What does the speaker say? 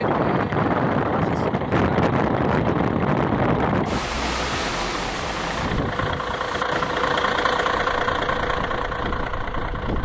(no speech)